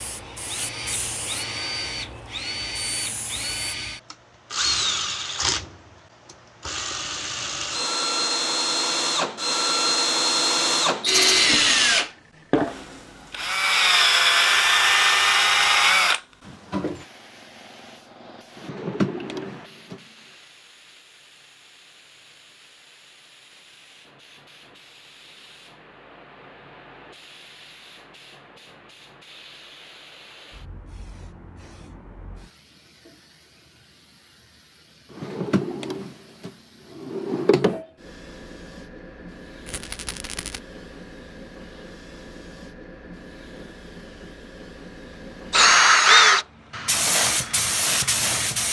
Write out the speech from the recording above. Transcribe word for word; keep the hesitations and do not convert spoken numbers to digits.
(no speech)